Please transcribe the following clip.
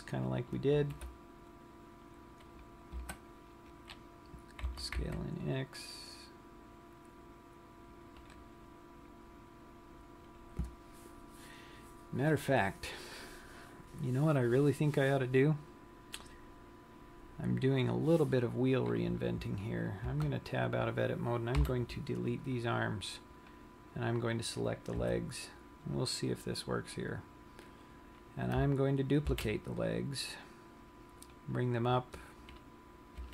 kind of like we did. Scale in X. Matter of fact, you know what I really think I ought to do? I'm doing a little bit of wheel reinventing here. I'm going to tab out of edit mode and I'm going to delete these arms and I'm going to select the legs. And we'll see if this works here. And I'm going to duplicate the legs, bring them up,